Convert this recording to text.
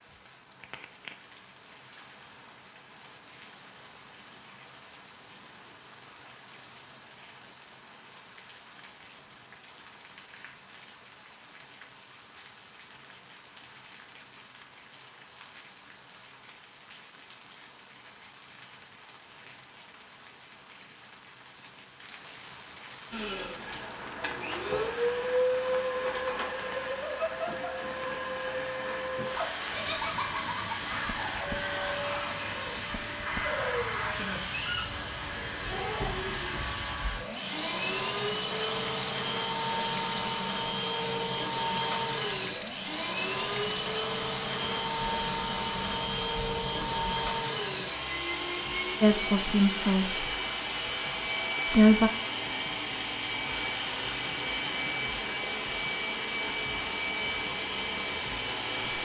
Depth of himself. Gel bak.